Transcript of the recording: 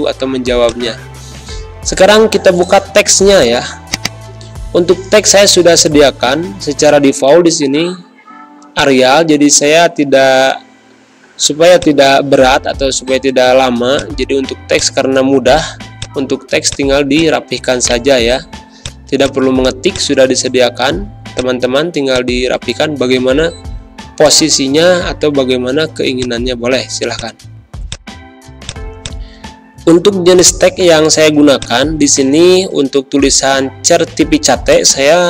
atau menjawabnya. Sekarang kita buka teksnya ya. Untuk teks saya sudah sediakan secara default di sini Arial, jadi saya supaya tidak berat atau supaya tidak lama, jadi untuk teks karena mudah, untuk teks tinggal dirapihkan saja ya. Tidak perlu mengetik, sudah disediakan. Teman-teman tinggal dirapikan bagaimana posisinya atau bagaimana keinginannya, boleh silahkan. Untuk jenis teks yang saya gunakan di sini untuk tulisan certificate saya